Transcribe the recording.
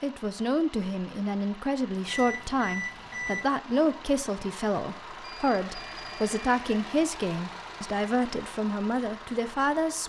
It was known to him in an incredibly short time that low-casualty fellow, Hurd, was attacking his game, diverted from her mother to their father's